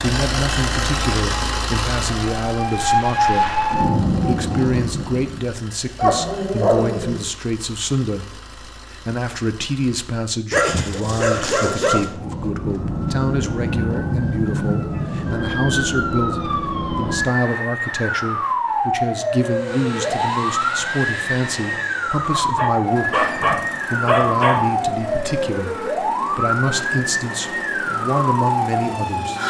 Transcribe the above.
He met nothing particular in passing the island of Sumatra, but experienced great death and sickness in going through the Straits of Sunda, and after a tedious passage arrived at the Cape of Good Hope. The town is regular and beautiful, and the houses are built in a style of architecture which has given rise to the most sportive fancy. The purpose of my work will not allow me to be particular, but I must instance one among many others.